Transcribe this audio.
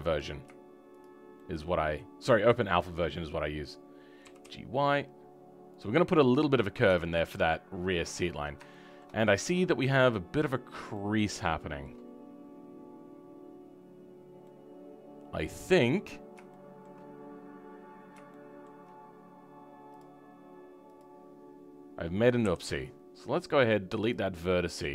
version is what I... Sorry, open alpha version is what I use. GY. So we're going to put a little bit of a curve in there for that rear seat line. And I see that we have a bit of a crease happening. I think... I've made an oopsie. So let's go ahead, delete that vertice.